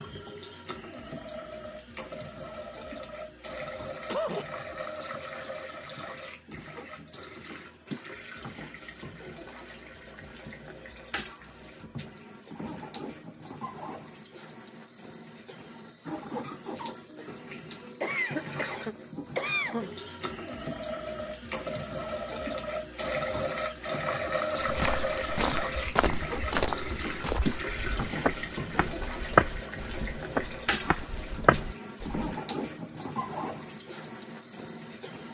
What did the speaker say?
(no speech)